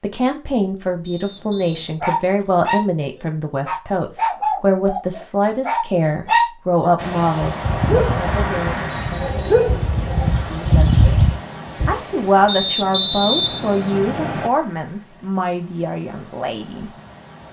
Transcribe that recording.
The campaign for a beautiful nation could very well emanate from the West Coast, where with the slightest care grow up models. I see well that you are both for use or men, my dear young lady.